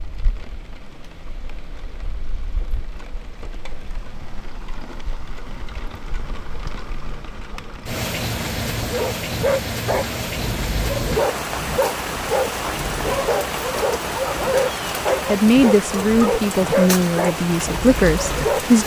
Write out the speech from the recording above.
Had made this rude eagle familiar with the use of blinkers. His